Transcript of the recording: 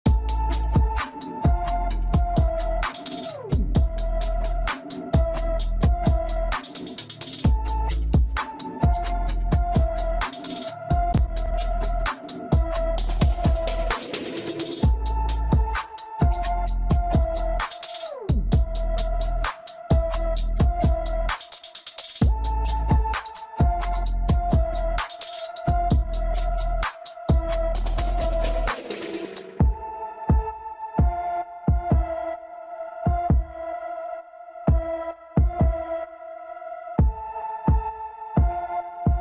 (no speech)